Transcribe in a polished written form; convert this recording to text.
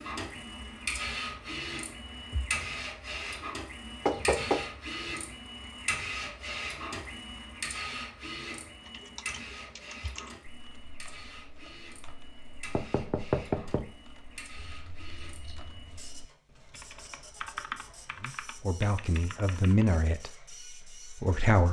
Or balcony of the minaret or tower.